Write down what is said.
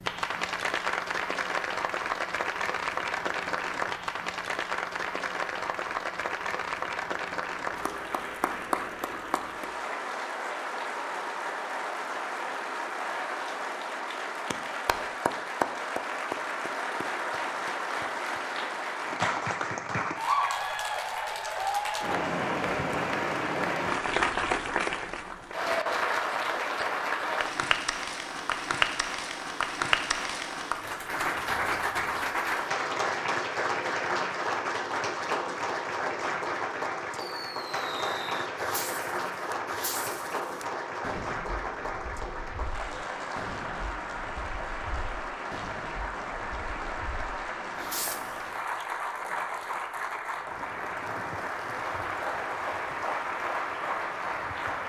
(no speech)